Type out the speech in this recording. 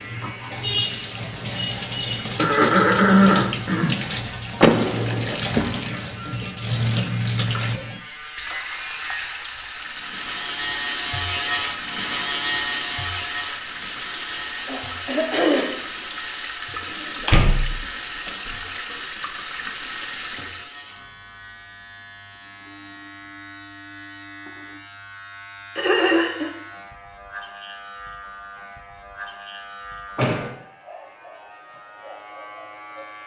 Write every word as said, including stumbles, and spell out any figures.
(no speech)